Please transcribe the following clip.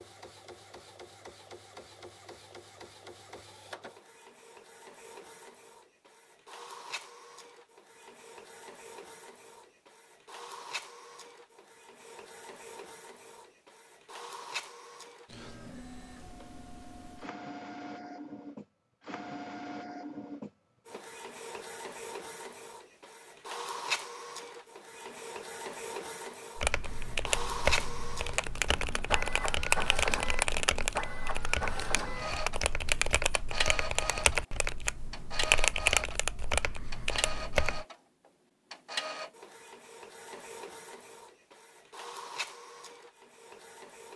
(no speech)